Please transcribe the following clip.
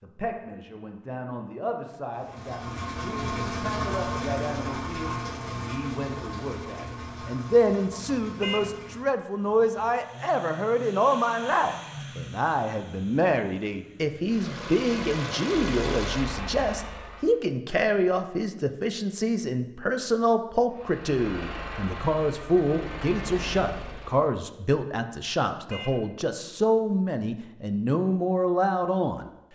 The peck measure went down on the other side, and that means tangled up in that animal's ear. He went to work at it, and then ensued the most dreadful noise I ever heard in all my life. And I have been married If he's big and genial, as you suggest, he can carry off his deficiencies in personal pulchritude. When the car's full, gates are shut. Cars built at the shops to hold just so many and no more allowed on.